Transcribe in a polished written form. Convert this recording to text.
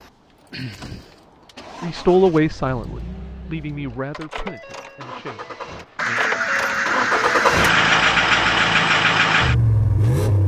He stole away silently, leaving me rather penitent and ashamed.